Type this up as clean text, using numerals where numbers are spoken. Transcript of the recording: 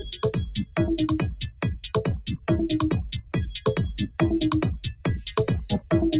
(no speech)